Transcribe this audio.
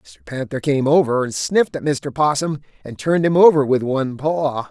Mr. Panther came over and sniffed at Mr. Possum and turned him over with one paw.